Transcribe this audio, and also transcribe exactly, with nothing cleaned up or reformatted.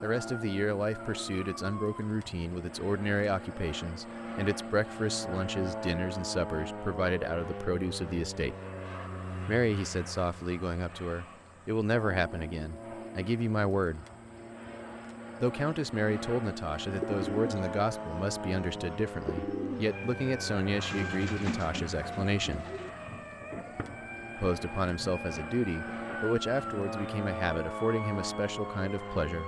The rest of the year, life pursued its unbroken routine with its ordinary occupations, and its breakfasts, lunches, dinners, and suppers provided out of the produce of the estate. "Mary," he said softly, going up to her, "it will never happen again. I give you my word." Though Countess Mary told Natasha that those words in the Gospel must be understood differently, yet looking at Sonia, she agreed with Natasha's explanation. Imposed upon himself as a duty, but which afterwards became a habit affording him a special kind of pleasure,